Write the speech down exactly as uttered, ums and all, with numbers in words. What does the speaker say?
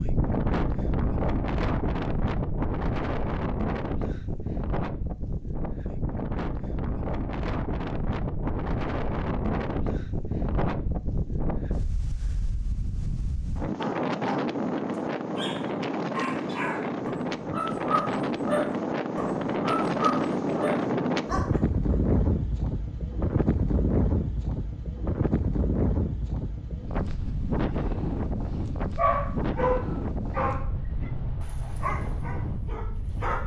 (no speech)